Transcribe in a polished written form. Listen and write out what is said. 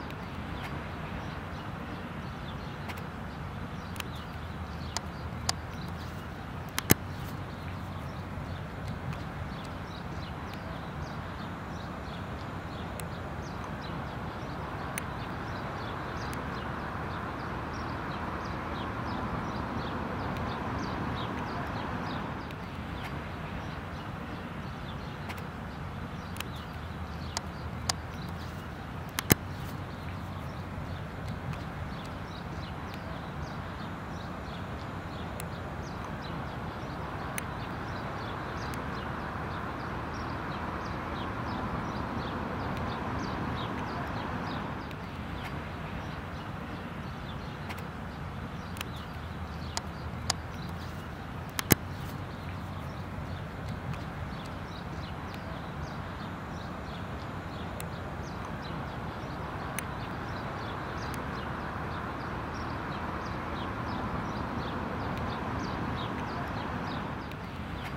(no speech)